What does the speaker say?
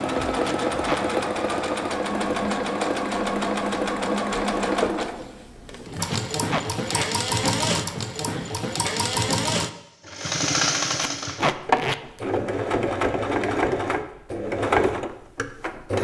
(no speech)